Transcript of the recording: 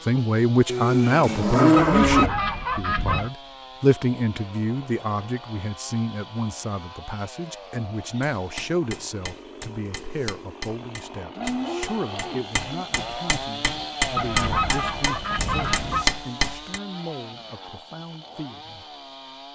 same way in which I now propose that you should," he replied, lifting into view the object we had seen at one side of the passage, and which now showed itself to be a pair of folding steps. Surely it was not the countenance of a more distinct surface in the stern mold of profound feeling.